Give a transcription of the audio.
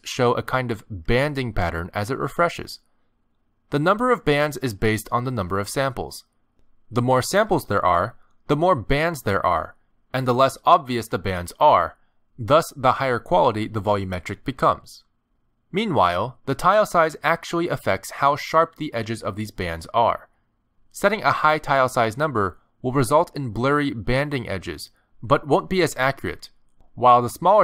show a kind of banding pattern as it refreshes. The number of bands is based on the number of samples. The more samples there are, the more bands there are, and the less obvious the bands are, thus the higher quality the volumetric becomes. Meanwhile, the tile size actually affects how sharp the edges of these bands are. Setting a high tile size number will result in blurry banding edges, but won't be as accurate, while the smaller